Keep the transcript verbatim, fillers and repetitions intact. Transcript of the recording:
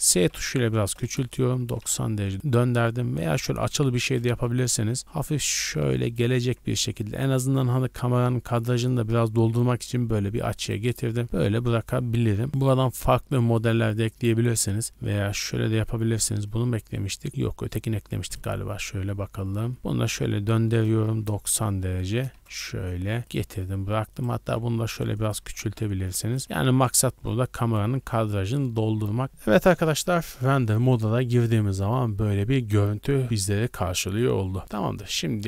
S tuşuyla biraz küçültüyorum. doksan derece döndürdüm veya şöyle açılı bir şey de yapabilirseniz hafif şöyle gelecek bir şekilde, en azından hani kameranın kadrajını da biraz doldurmak için böyle bir açıya getirdim. Böyle bırakabilirim. Buradan farklı modeller de ekleyebilirsiniz veya şöyle de yapabilirsiniz. Bunu mu eklemiştik? Yok, ötekini eklemiştik galiba. Şöyle bakalım. Bunu da şöyle döndürüyorum doksan derece. Şöyle getirdim, bıraktım. Hatta bunu da şöyle biraz küçültebilirsiniz. Yani maksat burada kameranın kadrajını doldurmak. Evet arkadaşlar, render moduna girdiğimiz zaman böyle bir görüntü bizlere karşılıyor oldu. Tamamdır. Şimdi